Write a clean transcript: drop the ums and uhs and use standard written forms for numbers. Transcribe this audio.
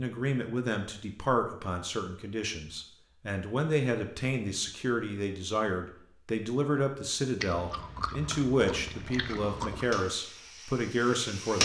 an agreement with them to depart upon certain conditions. And when they had obtained the security they desired, they delivered up the citadel, into which the people of Machaerus put a garrison for